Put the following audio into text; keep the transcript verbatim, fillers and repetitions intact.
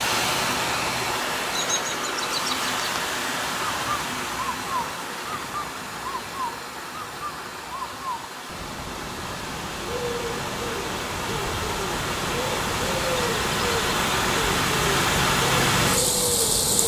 (no speech)